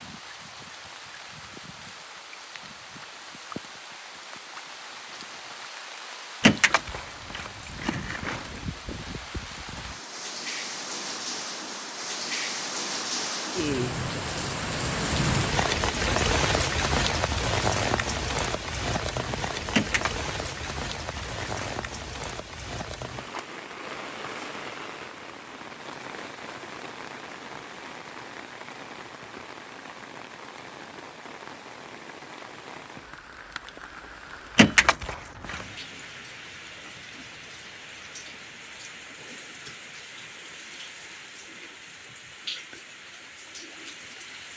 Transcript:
Mm.